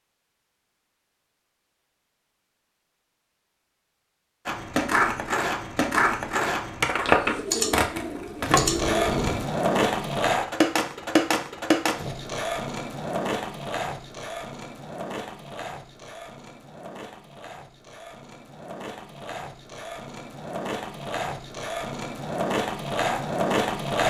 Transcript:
(no speech)